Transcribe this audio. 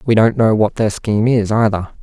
We don't know what their scheme is either.